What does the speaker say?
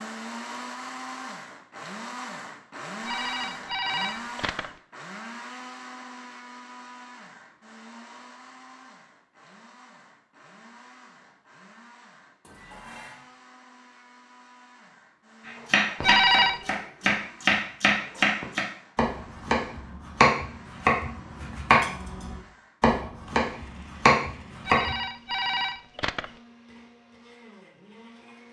(no speech)